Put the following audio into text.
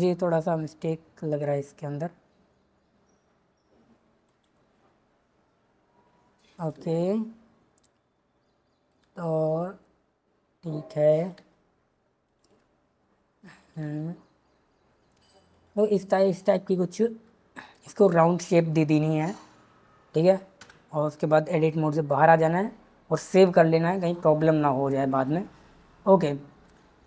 ये थोड़ा सा मिस्टेक लग रहा है इसके अंदर। ओके तो ठीक है। तो इस टाइप की कुछ इसको राउंड शेप दे देनी है, ठीक है। और उसके बाद एडिट मोड से बाहर आ जाना है और सेव कर लेना है, कहीं प्रॉब्लम ना हो जाए बाद में। ओके